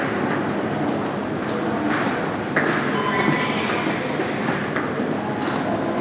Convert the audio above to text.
(no speech)